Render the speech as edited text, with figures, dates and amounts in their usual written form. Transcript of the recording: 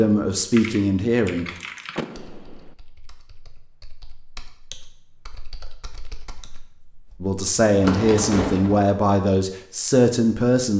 of speaking and hearing. Able to say and hear something whereby those certain persons